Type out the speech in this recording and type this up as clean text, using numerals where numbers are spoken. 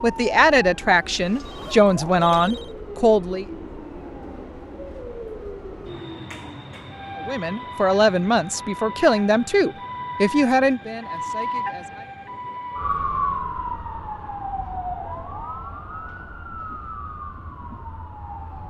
With the added attraction, Jones went on, coldly, women for 11 months before killing them too. If you hadn't been as psychic as I...